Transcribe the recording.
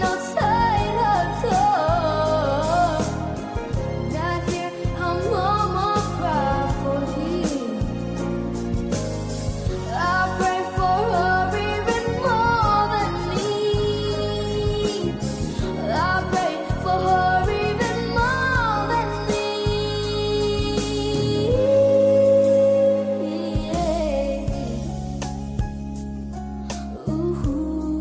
(no speech)